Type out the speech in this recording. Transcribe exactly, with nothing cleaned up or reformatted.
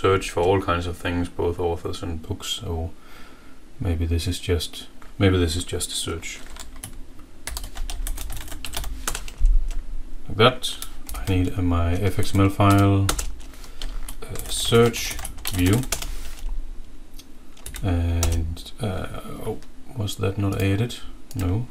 search for all kinds of things, both authors and books. So maybe this is just maybe this is just a search like that. I need uh, my F X M L file, uh, search view, and uh, oh, was that not added? No.